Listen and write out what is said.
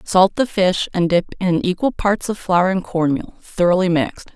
Salt the fish and dip in equal parts of flour and cornmeal, thoroughly mixed.